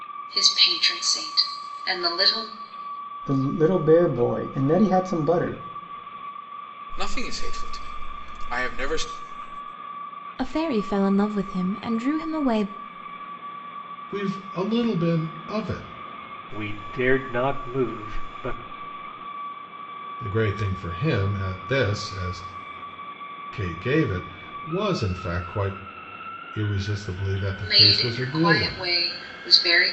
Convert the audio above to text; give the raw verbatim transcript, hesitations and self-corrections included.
his patron saint, and the little... The little bear boy, and Nettie had some butter. Nothing is hateful to me. I have never... A fairy fell in love with him and drew him away. We've a little bit of it. We dared not move, but... The great thing for him at this, as Kate gave it, was in fact quite irresistibly that the case was a real one. Laid in her quiet way, was very